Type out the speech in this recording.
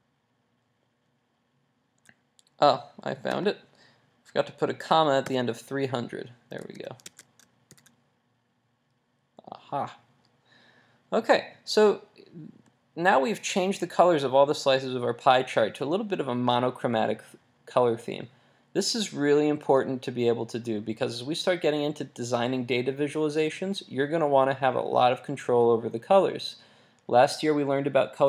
Oh, I found it. Forgot to put a comma at the end of 300. There we go. Aha. Okay, so now we've changed the colors of all the slices of our pie chart to a little bit of a monochromatic color theme. This is really important to be able to do because as we start getting into designing data visualizations, you're going to want to have a lot of control over the colors. Last year we learned about color